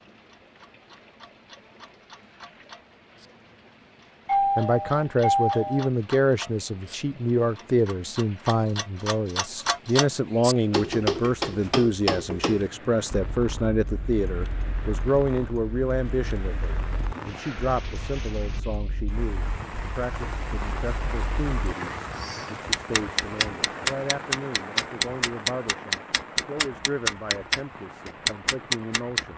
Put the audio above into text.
And by contrast with it, even the garishness of the cheap New York theaters seemed fine and glorious. The innocent longing which in a burst of enthusiasm she had expressed that first night at the theater was growing into a real ambition with her, and she dropped the simple old song she knew and practiced the detestable theme duties which the stage demanded. That afternoon, after going to a barber shop, Joe was driven by a tempest of conflicting emotions.